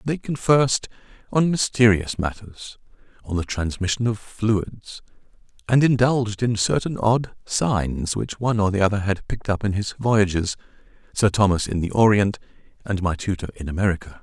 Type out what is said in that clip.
They conversed on mysterious matters, on the transmission of fluids, and indulged in certain odd signs which one or the other had picked up in his voyages, Sir Thomas in the Orient, and my tutor in America.